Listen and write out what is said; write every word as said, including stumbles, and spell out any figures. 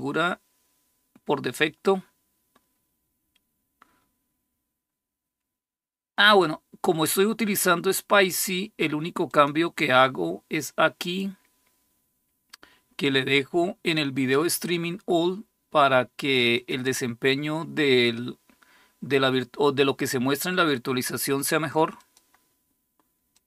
por defecto. Ah, bueno, como estoy utilizando Spicy, el único cambio que hago es aquí, que le dejo en el video streaming all para que el desempeño del, de, la, o de lo que se muestra en la virtualización sea mejor.